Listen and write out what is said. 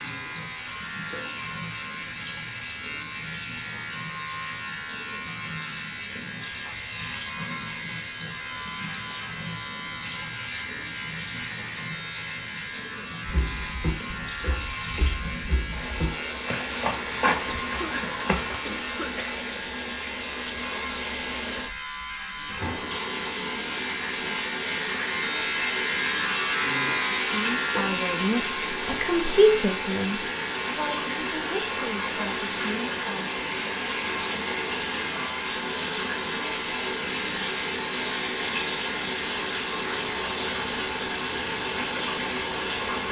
A computer game? Why, you wish to start this new stuff.